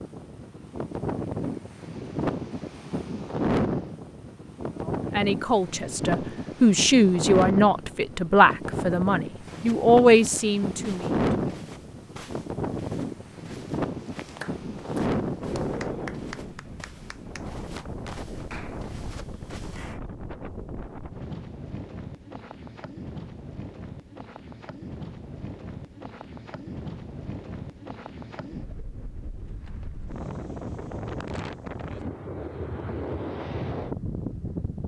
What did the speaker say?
Annie Colchester, whose shoes you are not fit to black for the money. You always seem to me.